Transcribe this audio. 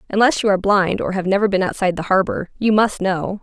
Unless you are blind or have never been outside the harbor, you must know.